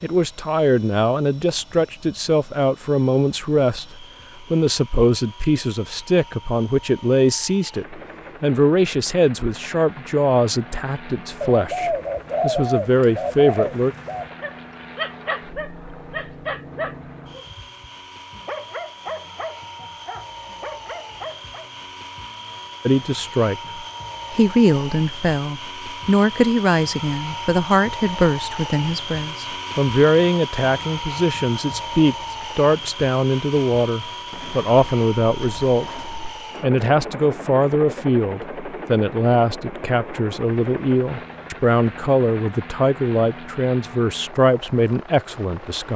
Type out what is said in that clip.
It was tired now, and had just stretched itself out for a moment's rest, when the supposed pieces of stick upon which it lay seized it, and voracious heads with sharp jaws attacked its flesh. This was a very favorite lurk. Ready to strike. He reeled and fell, nor could he rise again, for the heart had burst within his breast. From varying attacking positions its beak darts down into the water, but often without result, and it has to go farther afield. Then at last it captures a little eel. Brown color with the tiger-like transverse stripes made an excellent disguise.